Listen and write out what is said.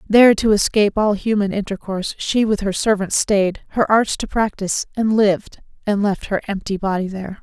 There to escape all human intercourse, she with her servants stayed, her arts to practice, and lived, and left her empty body there.